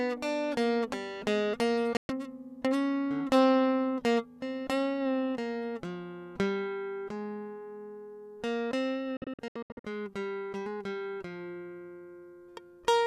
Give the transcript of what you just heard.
(no speech)